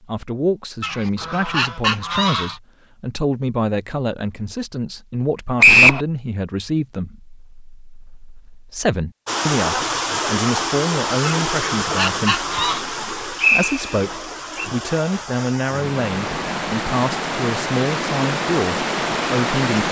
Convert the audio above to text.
after walks has shown me scratches upon his trousers, and told me by their colour and consistence in what part of London he had received them. 7. We are, and you must form your own impressions about him. As he spoke, we turned down a narrow lane and passed through a small side door, which opened into